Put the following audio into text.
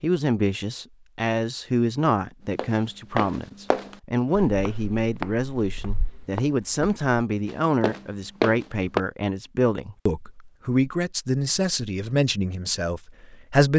He was ambitious, as who is not that comes to prominence, and one day he made the resolution that he would sometime be the owner of this great paper and its building. Cook, who regrets the necessity of mentioning himself, has been